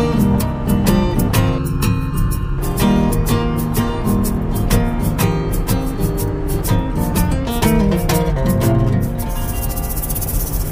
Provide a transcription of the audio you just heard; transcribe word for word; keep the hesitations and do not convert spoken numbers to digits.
(no speech)